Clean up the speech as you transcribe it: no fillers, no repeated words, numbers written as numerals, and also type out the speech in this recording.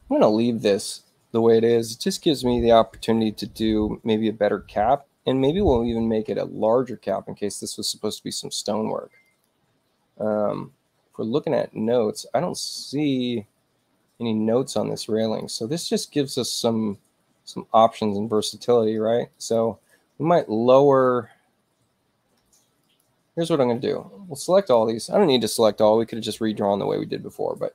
I'm going to leave this the way it is. It just gives me the opportunity to do maybe a better cap, and maybe we'll even make it a larger cap in case this was supposed to be some stonework. If we're looking at notes, I don't see any notes on this railing. So this just gives us some options and versatility, right? So we might lower. Here's what I'm going to do. We'll select all these. I don't need to select all. We could have just redrawn the way we did before, but